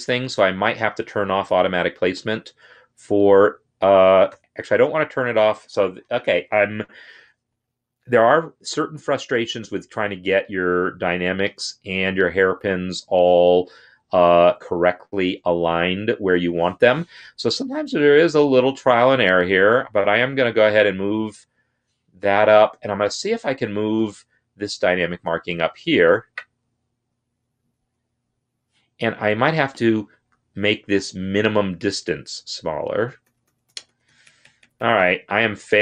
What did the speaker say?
things, so I might have to turn off automatic placement for, actually I don't want to turn it off. So, okay, there are certain frustrations with trying to get your dynamics and your hairpins all correctly aligned where you want them. So sometimes there is a little trial and error here, but I am going to go ahead and move that up, and I'm going to see if I can move this dynamic marking up here. And I might have to make this minimum distance smaller. All right, I am failing.